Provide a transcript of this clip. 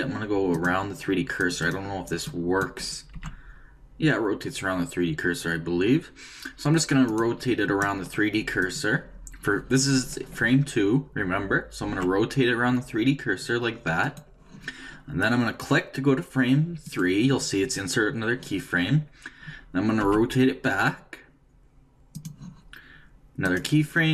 I'm going to go around the 3D cursor. I don't know if this works. Yeah, it rotates around the 3D cursor, I believe. So I'm just going to rotate it around the 3D cursor. This is frame 2, remember? So I'm going to rotate it around the 3D cursor like that. And then I'm going to click to go to frame 3. You'll see it's insert another keyframe. Then I'm going to rotate it back. Another keyframe.